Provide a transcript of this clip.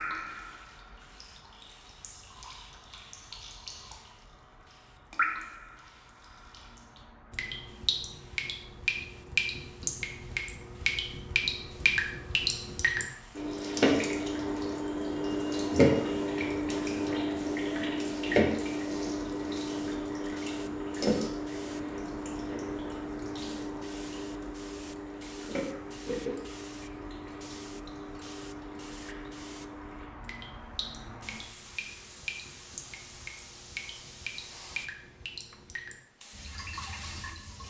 (no speech)